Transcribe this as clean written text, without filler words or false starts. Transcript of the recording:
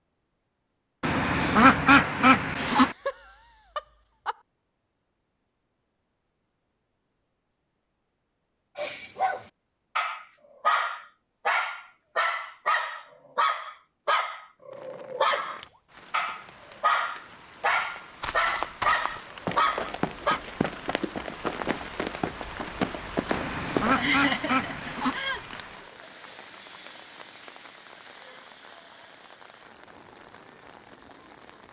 (no speech)